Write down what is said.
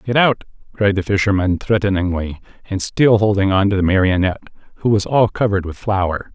"Get out!" cried the fisherman threateningly, and still holding on to the marionette, who was all covered with flour.